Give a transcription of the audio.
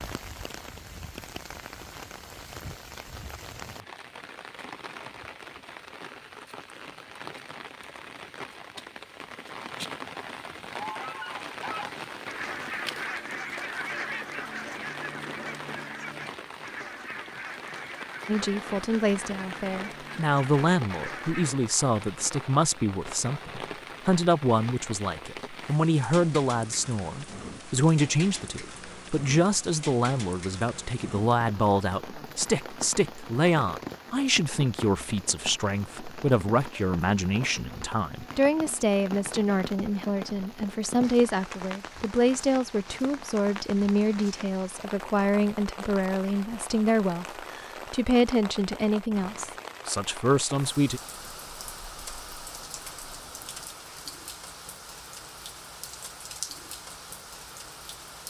A.G. Fulton Blaisdell affair. Now, the landlord, who easily saw that the stick must be worth something, hunted up one which was like it, and when he heard the lad snore, was going to change the two. But just as the landlord was about to take it, the lad bawled out, "Stick, stick, lay on." I should think your feats of strength would have wrecked your imagination in time. During the stay of Mr. Norton in Hillerton, and for some days afterward, the Blaisdells were too absorbed in the mere details of acquiring and temporarily investing their wealth to pay attention to anything else. Such first unsweet...